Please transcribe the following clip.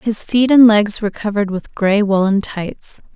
His feet and legs were covered with gray woolen tights.